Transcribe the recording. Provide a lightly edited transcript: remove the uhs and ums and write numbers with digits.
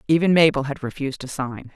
Even Mabel had refused to sign.